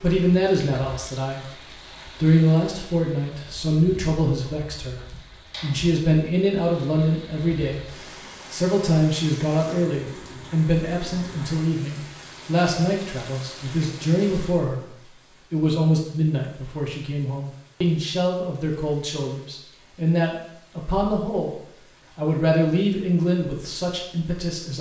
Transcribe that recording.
But even that is not all, said I. During the last fortnight some new trouble has vexed her, and she has been in and out of London every day. Several times she has got up early, and been absent until evening. Last night, Traddles, with this journey before her, it was almost midnight before she came home, being shelled of their cold shoulders, and that, upon the whole, I would rather leave England with such impetus as